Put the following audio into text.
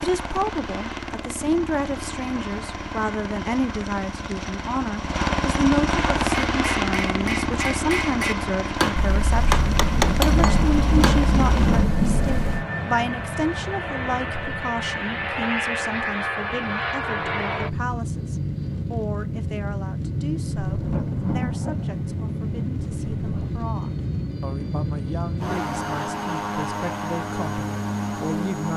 It is probable that the same dread of strangers, rather than any desire to do them honor, is the motive of certain ceremonies which are sometimes observed at their reception, but of which the intention is not directly stated. By an extension of the like precaution, kings are sometimes forbidden ever to leave their palaces, or, if they are allowed to do so, their subjects are forbidden to see them abroad. Sorry, but my young ladies must keep respectable company, or leave my